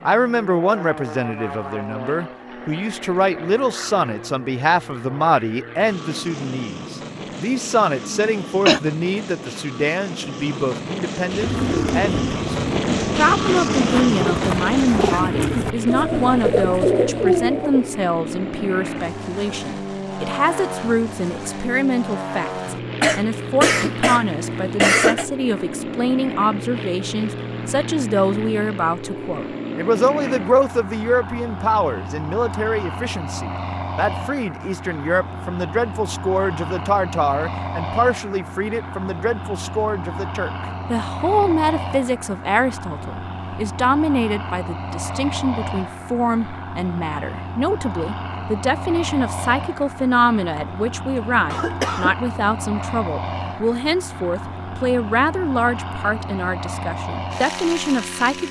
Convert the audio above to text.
I remember one representative of their number who used to write little sonnets on behalf of the Mahdi and the Sudanese. These sonnets setting forth the need that the Sudan should be both independent and peaceful. The problem of the union of the mind and the body is not one of those which present themselves in pure speculation. It has its roots in experimental facts and is forced upon us by the necessity of explaining observations such as those we are about to quote. It was only the growth of the European powers in military efficiency that freed Eastern Europe from the dreadful scourge of the Tartar and partially freed it from the dreadful scourge of the Turk. The whole metaphysics of Aristotle is dominated by the distinction between form and matter. Notably, the definition of psychical phenomena at which we arrive, not without some trouble, will henceforth play a rather large part in our discussion. Definition of psychical